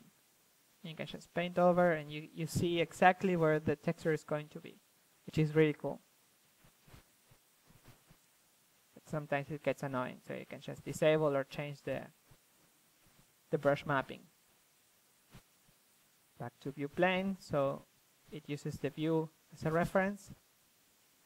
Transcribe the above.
You can just paint over and you see exactly where the texture is going to be, which is really cool. But sometimes it gets annoying, so you can just disable or change the brush mapping. Back to view plane, so it uses the view as a reference.